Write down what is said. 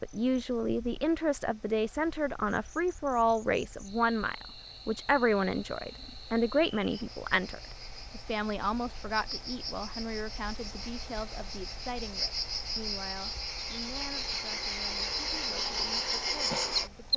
but usually the interest of the day centered on a free-for-all race of 1 mile, which everyone enjoyed, and a great many people entered. The family almost forgot to eat while Henry recounted the details of the exciting race. Meanwhile, the man of the dressing room was busy locating the quarterback of the